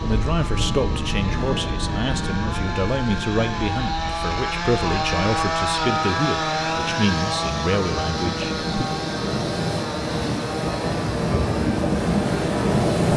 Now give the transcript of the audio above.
The driver stopped to change horses, and I asked him if he would allow me to ride behind, for which privilege I offered to spin the wheel, which means, in railway language,